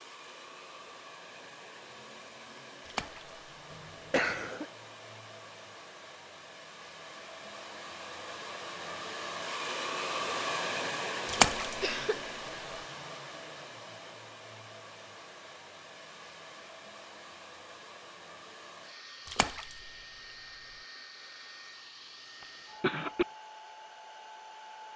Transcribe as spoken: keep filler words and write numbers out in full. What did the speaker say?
(no speech)